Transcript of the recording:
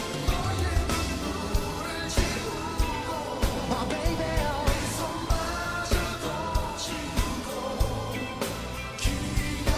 (no speech)